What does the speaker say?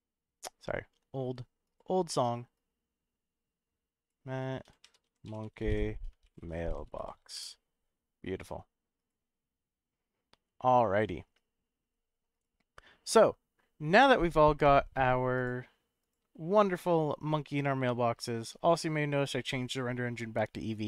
Sorry, old song. Matt Monkey mailbox. Beautiful. Alrighty. So, now that we've all got our wonderful monkey in our mailboxes, also you may notice I changed the render engine back to Eevee.